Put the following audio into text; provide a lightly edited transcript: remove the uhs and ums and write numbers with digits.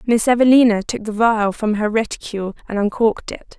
Miss Evelina took the vial from her reticule and uncorked it.